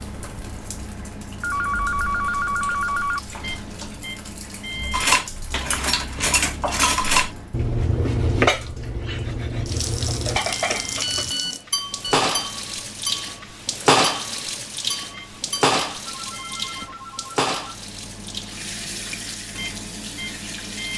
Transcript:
(no speech)